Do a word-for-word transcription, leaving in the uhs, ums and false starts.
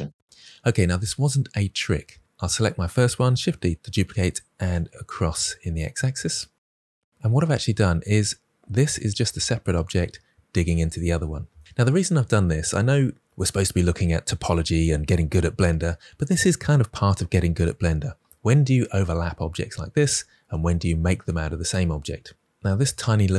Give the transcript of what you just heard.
Okay, now this wasn't a trick. I'll select my first one, Shift D to duplicate and across in the X-axis. And what I've actually done is this is just a separate object digging into the other one. Now the reason I've done this, I know we're supposed to be looking at topology and getting good at Blender, but this is kind of part of getting good at Blender. When do you overlap objects like this and when do you make them out of the same object? Now this tiny little